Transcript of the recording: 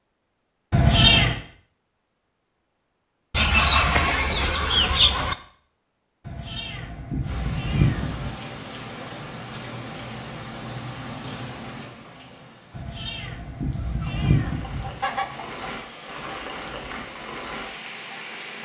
(no speech)